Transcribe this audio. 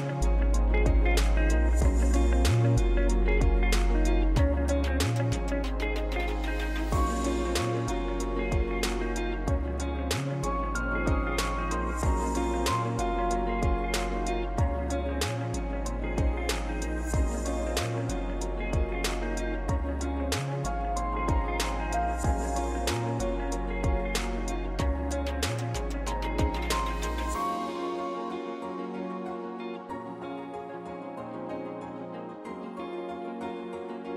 (no speech)